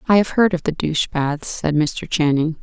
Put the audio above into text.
"I have heard of the douche baths," said Mr. Channing.